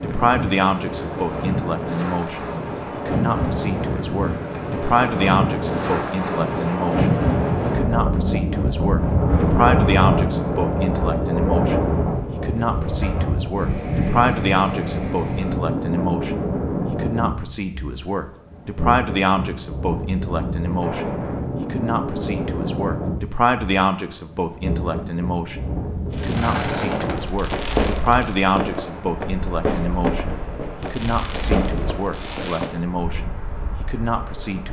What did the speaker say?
Deprived of the objects of both intellect and emotion, he could not proceed to his work. Deprived of the objects of both intellect and emotion, he could not proceed to his work. Deprived of the objects of both intellect and emotion, he could not proceed to his work. Deprived of the objects of both intellect and emotion, he could not proceed to his work. Deprived of the objects of both intellect and emotion, he could not proceed to his work. Deprived of the objects of both intellect and emotion, he could not proceed to his work. Deprived of the objects of both intellect and emotion, he could not proceed to his work. Intellect and emotion, he could not proceed to